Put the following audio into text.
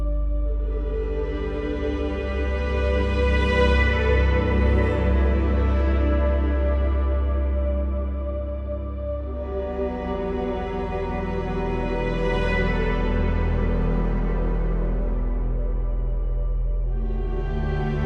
(no speech)